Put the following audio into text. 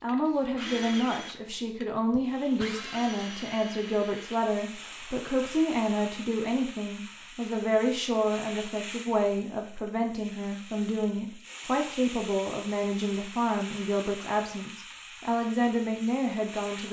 Alma would have given much if she could only have induced Anna to answer Gilbert's letter, but coaxing Anna to do anything was a very sure and effective way of preventing her from doing it. Quite capable of managing the farm in Gilbert's absence, Alexander McNair had gone to the